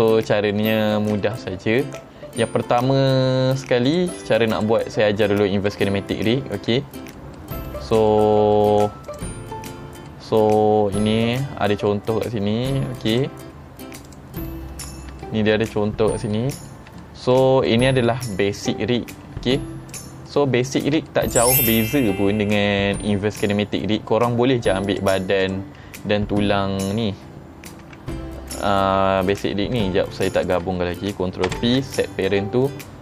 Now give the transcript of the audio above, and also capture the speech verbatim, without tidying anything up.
So, caranya mudah saja. Yang pertama sekali, cara nak buat, saya ajar dulu inverse kinematic rig. Okay. So, so ini ada contoh kat sini. Okay. Ni dia ada contoh kat sini. So, ini adalah basic rig. Okay. So, basic rig tak jauh beza pun dengan inverse kinematic rig. Korang boleh je ambil badan dan tulang ni. Uh, basic rig ni. Sekejap, saya tak gabungkan lagi. Control P, set parent tu.